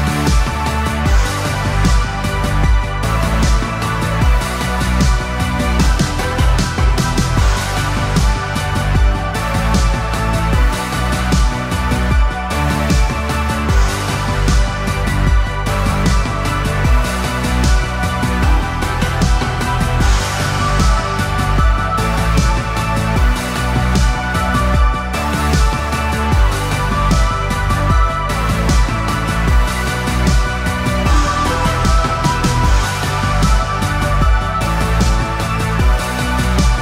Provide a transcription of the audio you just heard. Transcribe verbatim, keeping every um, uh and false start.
(no speech)